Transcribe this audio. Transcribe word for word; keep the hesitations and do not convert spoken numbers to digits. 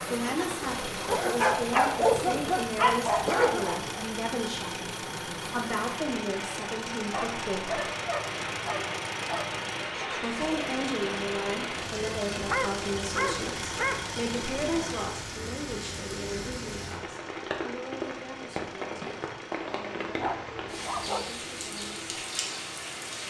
Diana was born in Saint Mary's, Florida, in Devonshire, about the year seventeen fifty. Before the engine ran a little of housing associates, they prepared as well for language study and reading class.